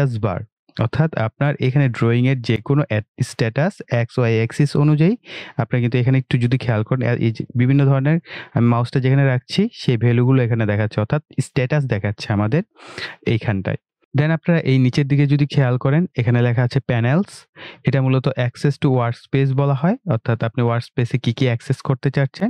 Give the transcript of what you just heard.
বার অর্থাৎ আপনার এখানে ড্রয়িং এর যে কোনো স্ট্যাটাস এক্স ওয়াই অ্যাক্সিস অনুযায়ী আপনারা কিন্তু এখানে একটু যদি খেয়াল করেন এই যে বিভিন্ন ধরনের আমি মাউসটা যেখানে রাখছি সেই ভ্যালুগুলো এখানে দেখাচ্ছে অর্থাৎ স্ট্যাটাস দেখাচ্ছে আমাদের এইখানটায়। দেন আপনারা এই নিচের দিকে যদি খেয়াল করেন এখানে লেখা আছে প্যানেলস, এটা মূলত অ্যাক্সেস টু ওয়ার্কস্পেস বলা হয় অর্থাৎ আপনি ওয়ার্কস্পেসে কি কি অ্যাক্সেস করতে চাচ্ছেন